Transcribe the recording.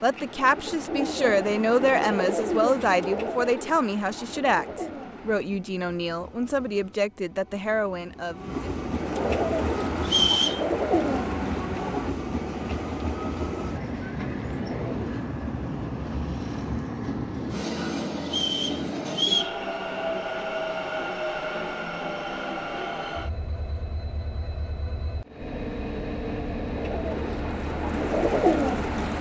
Let the captious be sure they know their Emmas as well as I do before they tell me how she should act," wrote Eugene O'Neill, when somebody objected that the heroine of